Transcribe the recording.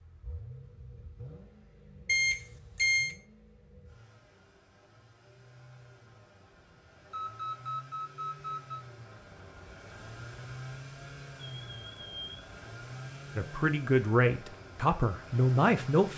At a pretty good rate. Topper, no knife, no